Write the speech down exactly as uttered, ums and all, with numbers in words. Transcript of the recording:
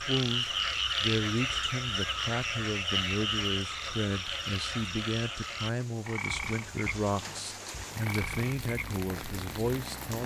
wound, there reached him the crackle of the murderer's tread as he began to climb over the splintered rocks, and the faint echo of his voice telling